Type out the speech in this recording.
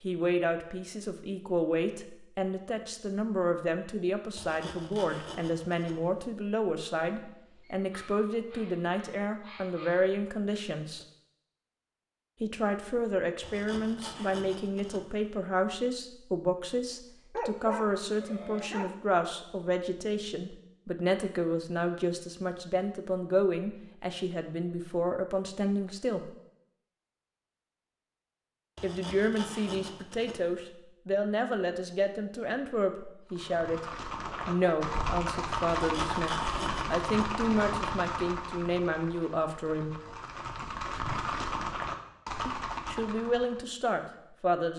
He weighed out pieces of equal weight and attached a number of them to the upper side of a board and as many more to the lower side, and exposed it to the night air under varying conditions. He tried further experiments by making little paper houses or boxes to cover a certain portion of grass or vegetation, but Netteke was now just as much bent upon going as she had been before upon standing still. "If the Germans see these potatoes, they'll never let us get them to Antwerp," he shouted. "No," answered Father De Smet. "I think too much of my king to name my mule after him." "Should be willing to start," Father